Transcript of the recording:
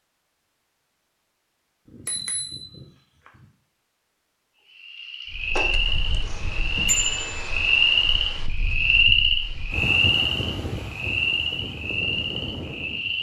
(no speech)